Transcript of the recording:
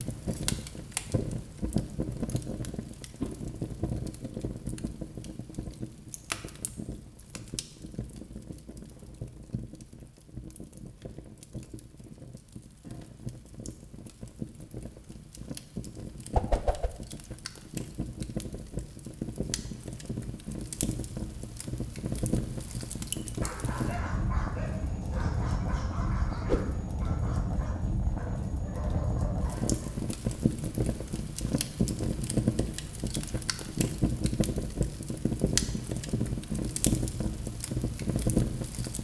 (no speech)